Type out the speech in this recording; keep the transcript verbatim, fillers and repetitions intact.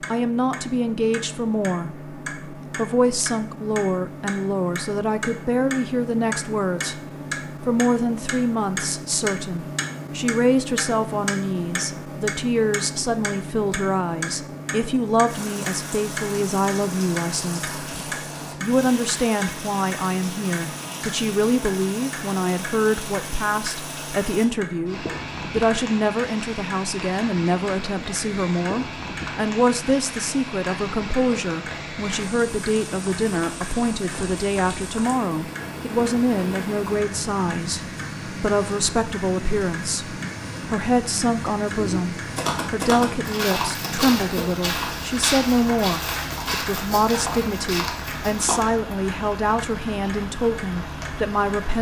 I am not to be engaged for more." Her voice sunk lower and lower, so that I could barely hear the next words. "For more than three months, certain." She raised herself on her knees. The tears suddenly filled her eyes. "If you loved me as faithfully as I love you," I said, "you would understand why I am here." Did she really believe, when I had heard what passed at the interview, that I should never enter the house again and never attempt to see her more? And was this the secret of her composure when she heard the date of the dinner appointed for the day after tomorrow? It was an inn of no great size, but of respectable appearance. Her head sunk on her bosom. Her delicate lips trembled a little. She said no more, but with modest dignity, and silently held out her hand in token that my repentance